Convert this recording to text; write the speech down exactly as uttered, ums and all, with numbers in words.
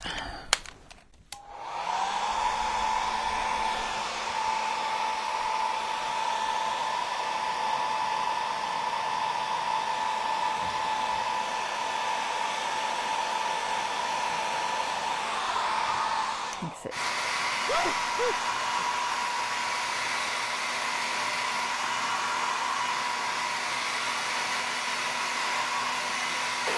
Exit.